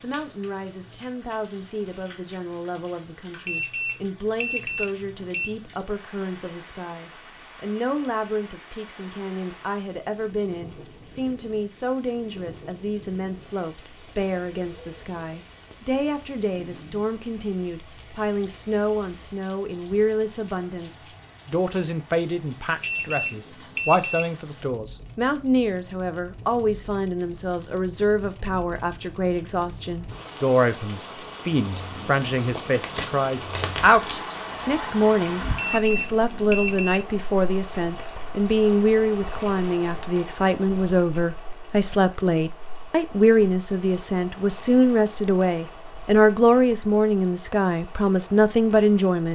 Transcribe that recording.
The mountain rises 10,000 feet above the general level of the country, in blank exposure to the deep upper currents of the sky, and no labyrinth of peaks and canyons I had ever been in seemed to me so dangerous as these immense slopes, bare against the sky. Day after day the storm continued, piling snow on snow in weariless abundance. Daughters in faded and patched dresses, wife sewing for the stores. Mountaineers, however, always find in themselves a reserve of power after great exhaustion. Door opens. Fiend, brandishing his fist, cries, "Out!" Next morning, having slept little the night before the ascent, and being weary with climbing after the excitement was over, I slept late. The light weariness of the ascent was soon rested away, and our glorious morning in the sky promised nothing but enjoyment.